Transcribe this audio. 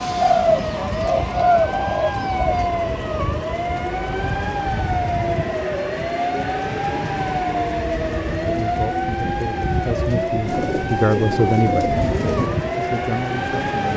Beautiful. I think that has to make you, regardless of any weather, is a generally chuffed man.